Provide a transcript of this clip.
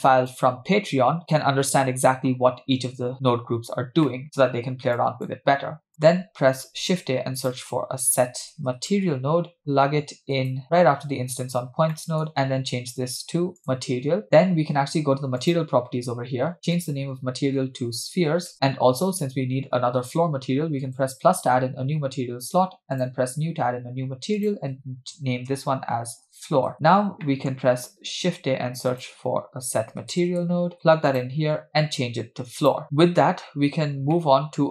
file from Patreon can understand exactly what each of the node groups are doing so that they can play around with it better. Then press Shift-A and search for a set material node, plug it in right after the instance on points node, and then change this to material. Then we can actually go to the material properties over here, change the name of material to spheres, and also since we need another floor material, we can press plus to add in a new material slot, and then press new to add in a new material and name this one as floor. Now we can press Shift-A and search for a set material node, plug that in here and change it to floor. With that, we can move on to